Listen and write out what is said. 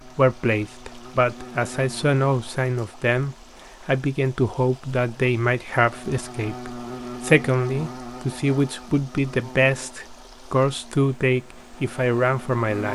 were placed, but as I saw no sign of them, I began to hope that they might have escaped. Secondly, to see which would be the best course to take if I ran for my life.